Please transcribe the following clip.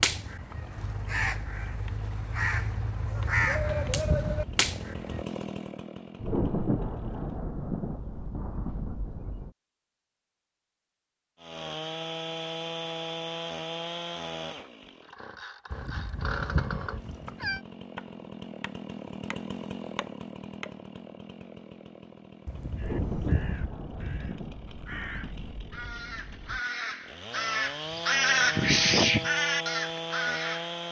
(no speech)